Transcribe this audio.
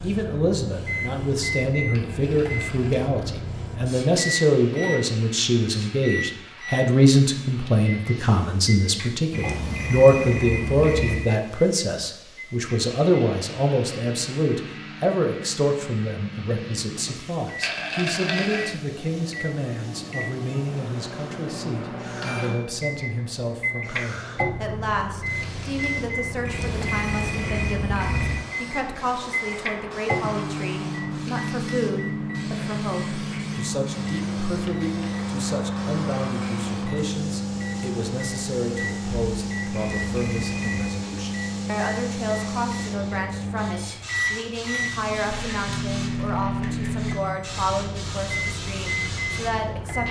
Even Elizabeth, notwithstanding her vigor and frugality, and the necessary wars in which she was engaged, had reason to complain of the commons in this particular, nor could the authority of that princess, which was otherwise almost absolute, ever extort from them the requisite supplies. He submitted to the king's commands of remaining at his country seat and of absenting himself from home. At last, deeming that the search for the time must have been given up, he crept cautiously toward the great holly tree, not for food, but for hope. To such deep perfidy, to such unbounded usurpations, it was necessary to oppose proper firmness and resolution. There are other trails crossed it or branched from it, leading higher up the mountain or off into some gorge following the course of the stream, so that, except